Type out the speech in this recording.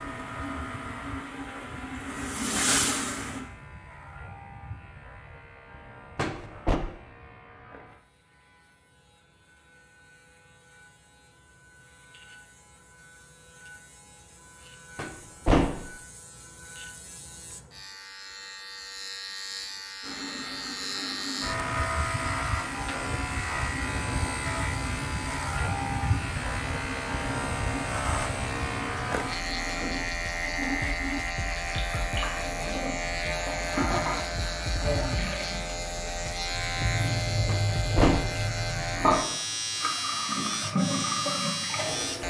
(no speech)